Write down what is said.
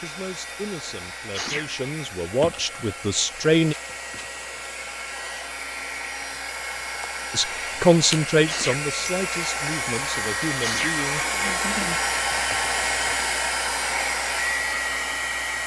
His most innocent flirtations were watched with the strain. Concentrates on the slightest movements of a human being.